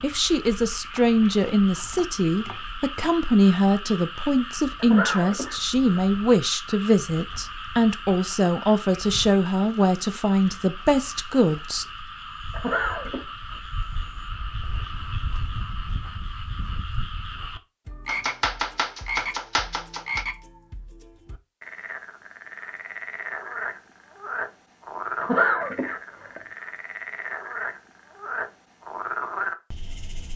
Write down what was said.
If she is a stranger in the city, accompany her to the points of interest she may wish to visit, and also offer to show her where to find the best goods.